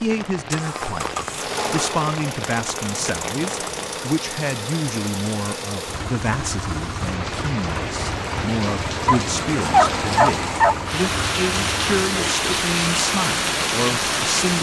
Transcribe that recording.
He ate his dinner quietly, responding to Bascom's sallies, which had usually more of vivacity than keenness, more of good spirits than wit, with a curious flickering smile or a single